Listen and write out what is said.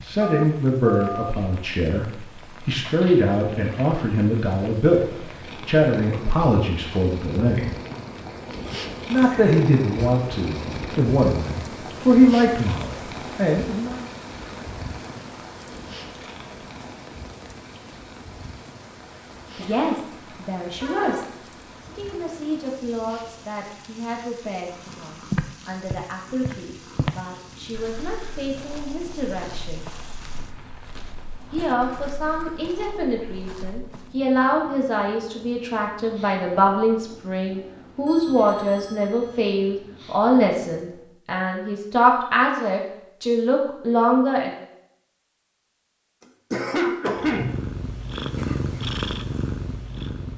Setting the bird upon a chair, he scurried out and offered him a $1 bill, chattering apologies for the delay. Not that he didn't want to, in one way, for he liked Molly, and it was nice. Yes, there she was, sitting in a seat of logs that he had prepared for her under the apple tree, but she was not facing in his direction. Here, for some indefinite reason, he allowed his eyes to be attracted by the bubbling spring whose waters never failed or lessened, and he stopped as if to look longer at